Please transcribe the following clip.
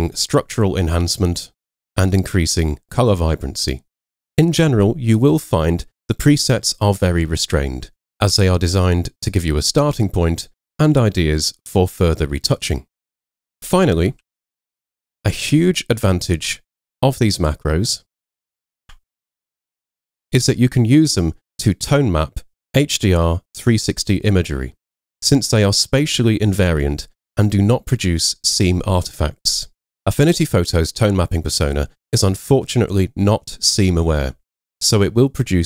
structural enhancement, and increasing color vibrancy. In general, you will find the presets are very restrained, as they are designed to give you a starting point and ideas for further retouching. Finally, a huge advantage of these macros is that you can use them to tone map HDR 360 imagery, since they are spatially invariant and do not produce seam artifacts. Affinity Photo's tone mapping persona is unfortunately not seam aware, so it will produce